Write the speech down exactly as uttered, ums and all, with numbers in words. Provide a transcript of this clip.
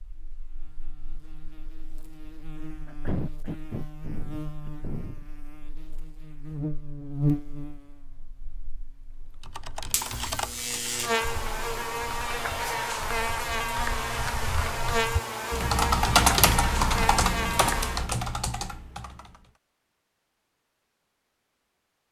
(no speech)